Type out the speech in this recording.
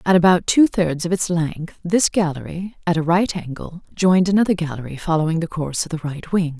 At about 2/3 of its length, this gallery, at a right angle, joined another gallery following the course of the right wing.